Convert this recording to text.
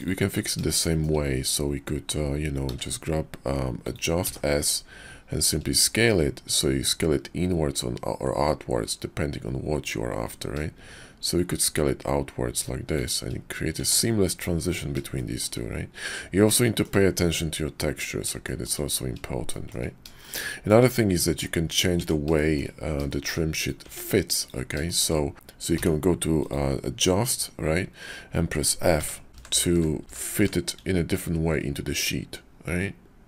We can fix it the same way. So we could, you know, just grab adjust S and simply scale it. So you scale it inwards or outwards, depending on what you are after, right? So we could scale it outwards like this and create a seamless transition between these two, right? You also need to pay attention to your textures, okay? That's also important, right? Another thing is that you can change the way the trim sheet fits, okay? So you can go to adjust, right? And press F to fit it in a different way into the sheet, right?